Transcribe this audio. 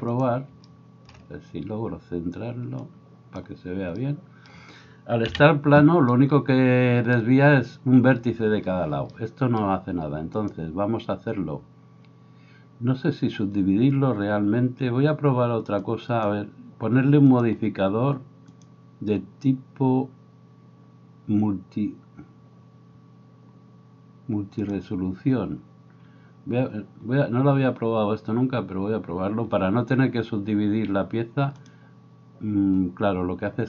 probar, a ver si logro centrarlo para que se vea bien. Al estar plano, lo único que desvía es un vértice de cada lado. Esto no hace nada. Entonces vamos a hacerlo. No sé si subdividirlo realmente. Voy a probar otra cosa. A ver, ponerle un modificador de tipo multiresolución. No lo había probado esto nunca, pero voy a probarlo para no tener que subdividir la pieza. Claro, lo que hace